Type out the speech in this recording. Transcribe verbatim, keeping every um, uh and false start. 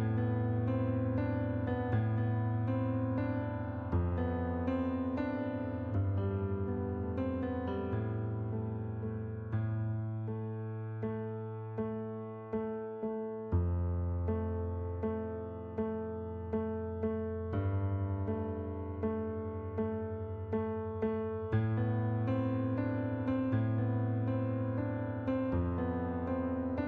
(no speech)